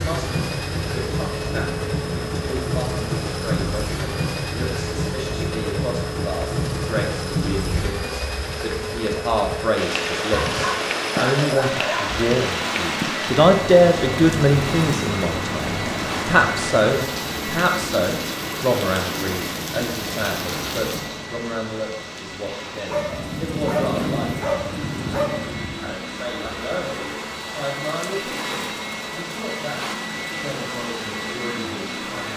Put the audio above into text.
Did I dare a good many things in my time? Perhaps so, wrong around the green, and sadly, but wrong around the left is what again. It was rather like that. And say that though, 5 miles, it's not that